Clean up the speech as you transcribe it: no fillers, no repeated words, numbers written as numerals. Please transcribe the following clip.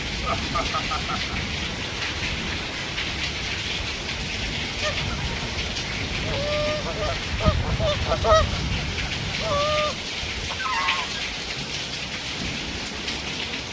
(no speech)